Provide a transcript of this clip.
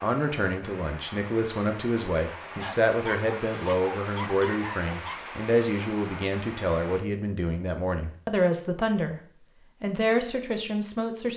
On returning to lunch, Nicholas went up to his wife, who sat with her head bent low over her embroidery frame, and as usual began to tell her what he had been doing that morning. As the thunder. And there Sir Tristram smote Sir